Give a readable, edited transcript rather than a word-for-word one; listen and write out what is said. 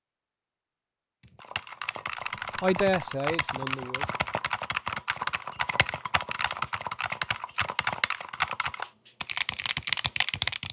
I dare say it's none the worse.